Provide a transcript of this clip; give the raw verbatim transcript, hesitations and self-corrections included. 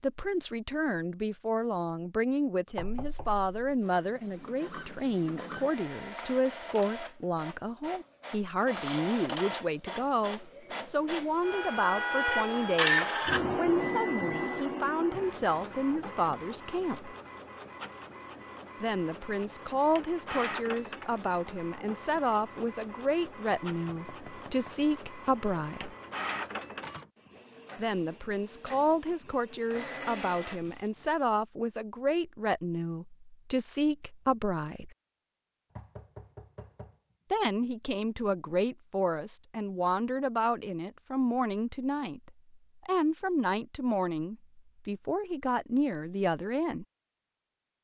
The prince returned before long, bringing with him his father and mother and a great train of courtiers to escort Lanka home. He hardly knew which way to go, so he wandered about for twenty days, when suddenly he found himself in his father's camp. Then the prince called his courtiers about him and set off with a great retinue to seek a bride. Then the prince called his courtiers about him and set off with a great retinue to seek a bride. Then he came to a great forest and wandered about in it from morning to night, and from night to morning, before he got near the other end.